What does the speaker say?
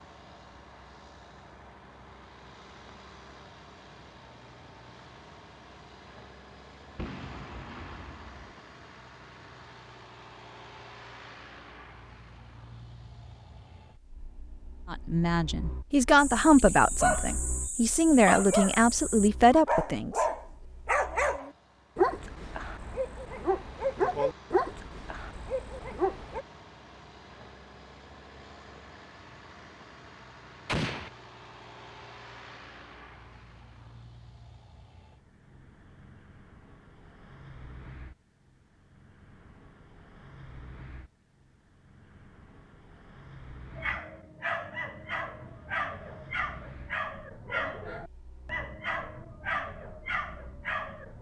Imagine. He's got the hump about something. He's sitting there looking absolutely fed up with things.